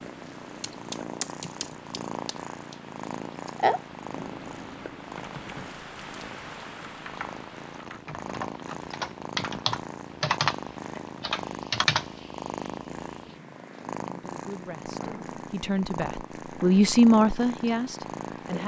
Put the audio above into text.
Oh. Good rest. He turned to Beth. "Will you see Martha?" he asked.